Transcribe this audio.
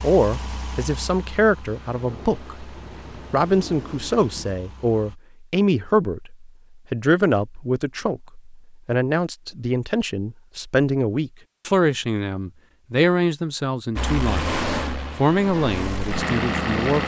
or as if some character out of a book, Robinson Crusoe, say, or Amy Herbert, had driven up with a trunk and announced the intention of spending a week. Flourishing them, they arranged themselves in 2 lines, forming a lane that extended from the wharf